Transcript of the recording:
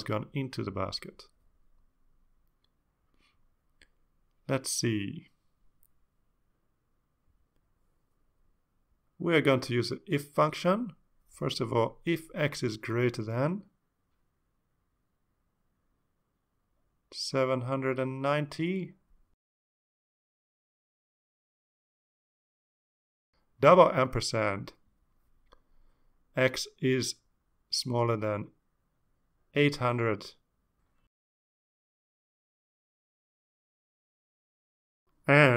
gone into the basket. Let's see. We are going to use an if function. First of all, if x is greater than 790, double ampersand, x is smaller than 800, and